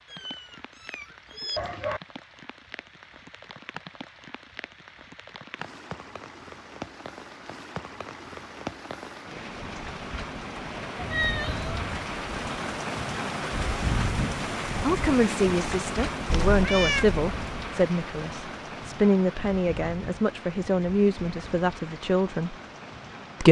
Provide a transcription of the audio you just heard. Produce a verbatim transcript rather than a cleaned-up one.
I'll come and see you, sister. We weren't all civil, said Nicholas, spinning the penny again, as much for his own amusement as for that of the children.